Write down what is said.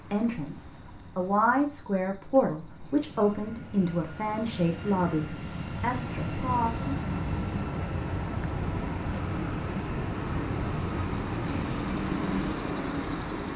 Entrance: a wide square portal which opens into a fan-shaped lobby.